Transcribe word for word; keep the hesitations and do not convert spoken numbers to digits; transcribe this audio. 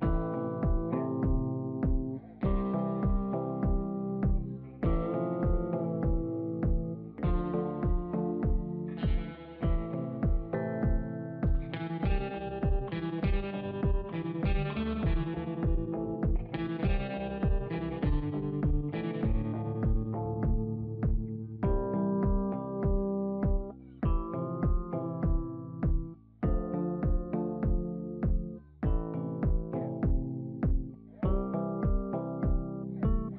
(no speech)